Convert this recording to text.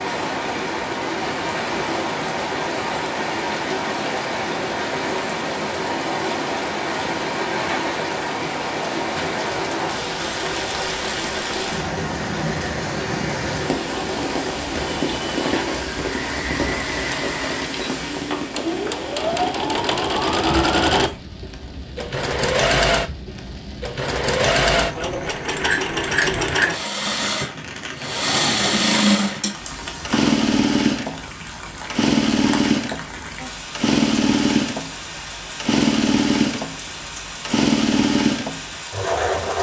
(no speech)